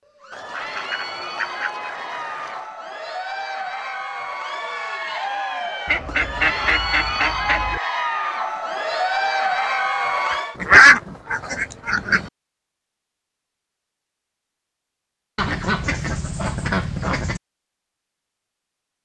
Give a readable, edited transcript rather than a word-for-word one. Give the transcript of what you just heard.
(no speech)